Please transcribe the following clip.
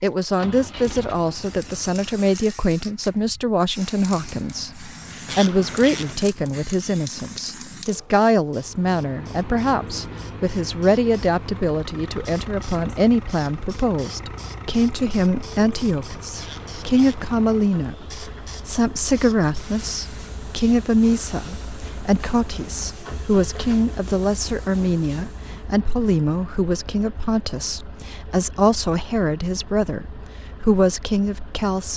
It was on this visit also that the Senator made the acquaintance of Mr. Washington Hawkins, and was greatly taken with his innocence, his guileless manner, and perhaps with his ready adaptability to enter upon any plan proposed. Came to him Antiochus, king of Camalina, Sampsigerathnus, king of Emesa, and Cotys, who was king of the Lesser Armenia, and Polemo, who was king of Pontus, as also Herod his brother, who was king of Chalce.